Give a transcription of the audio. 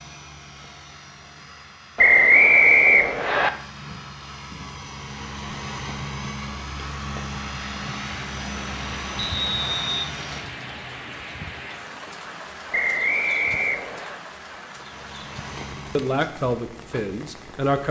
The black pelvic fins and are